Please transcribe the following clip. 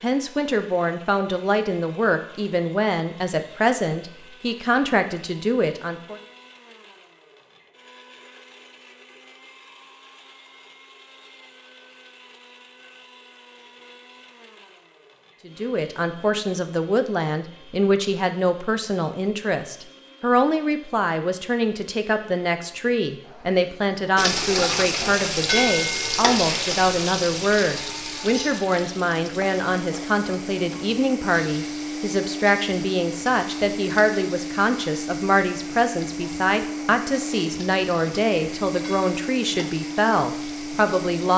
Hence Winterbourne found delight in the work even when, as at present, he contracted to do it on portions of the woodland in which he had no personal interest. Her only reply was turning to take up the next tree, and they planted on through a great part of the day, almost without another word. Winterbourne's mind ran on his contemplated evening party, his abstraction being such that he hardly was conscious of Marty's presence beside him. Not to cease night or day till the grown tree should be felled, probably